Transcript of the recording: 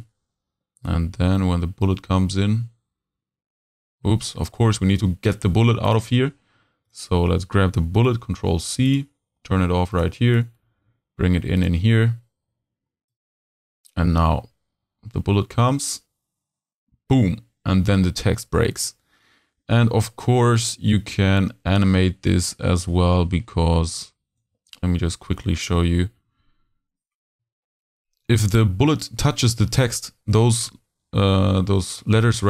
And then when the bullet comes in, oops, of course we need to get the bullet out of here. So let's grab the bullet, Control C, turn it off right here, bring it in here. And now the bullet comes, boom, and then the text breaks. And of course you can animate this as well, because let me just quickly show you. If the bullet touches the text, those letters